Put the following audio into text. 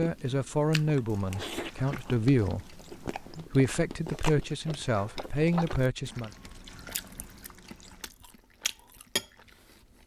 is a foreign nobleman, Count de Ville, who effected the purchase himself, paying the purchase money.